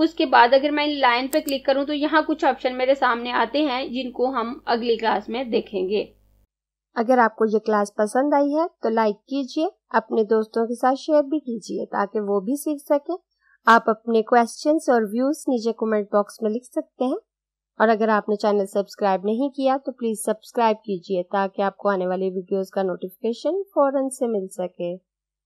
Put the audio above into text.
उसके बाद अगर मैं लाइन पे क्लिक करूं तो यहाँ कुछ ऑप्शन मेरे सामने आते हैं जिनको हम अगली क्लास में देखेंगे। अगर आपको ये क्लास पसंद आई है तो लाइक कीजिए, अपने दोस्तों के साथ शेयर भी कीजिए ताकि वो भी सीख सके। आप अपने क्वेश्चंस और व्यूज नीचे कमेंट बॉक्स में लिख सकते हैं और अगर आपने चैनल सब्सक्राइब नहीं किया तो प्लीज सब्सक्राइब कीजिए ताकि आपको आने वाली वीडियोस का नोटिफिकेशन फौरन से मिल सके।